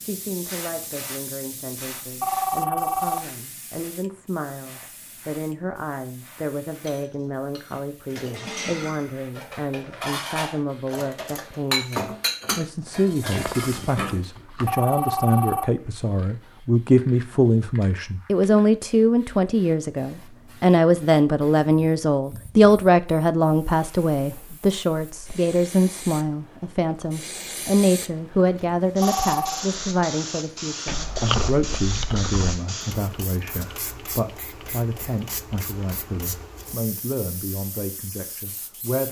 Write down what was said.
She seemed to like those lingering sentences and hung upon them, and even smiled, but in her eyes there was a vague and melancholy pleading, a wandering and unfathomable look that pained him. I sincerely hope the dispatches, which I understand are at Cape Passaro, will give me full information. It was only 22 years ago, and I was then but 11 years old. The old rector had long passed away. The shorts, gaiters, and smile, a phantom, a nature who had gathered in the past was providing for the future. I have wrote to my dear Emma about Horatio, but by the 10th I shall write further. Moment learn beyond vague conjecture where